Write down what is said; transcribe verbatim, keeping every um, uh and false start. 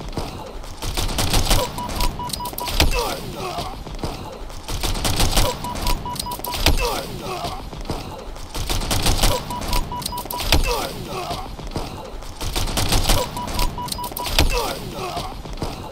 (no speech)